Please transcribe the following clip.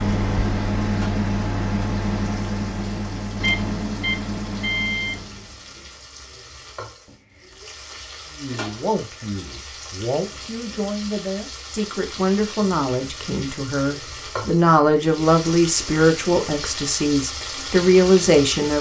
Won't you join the dance? Secret, wonderful knowledge came to her, the knowledge of lovely spiritual ecstasies, the realization of